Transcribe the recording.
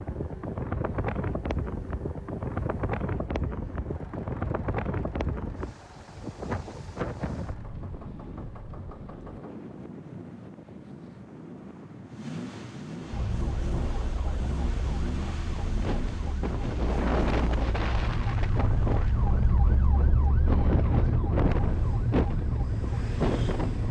(no speech)